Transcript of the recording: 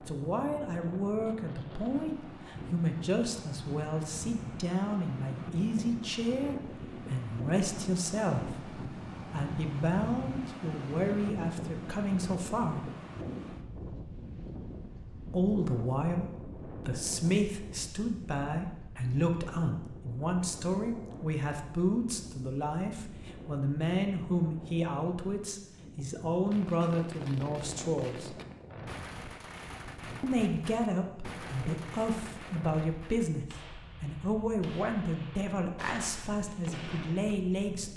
So while I work at the point, you may just as well sit down in my easy chair and rest yourself. I'll be bound to worry after coming so far. All the while, the smith stood by and looked on. In one story, we have Boots to the life, while the man whom he outwits, his own brother to the North Strolls. They get up and be off about your business, and away went the devil as fast as he could lay legs